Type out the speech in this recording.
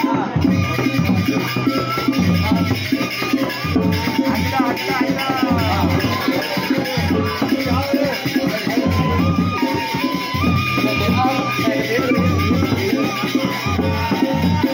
(no speech)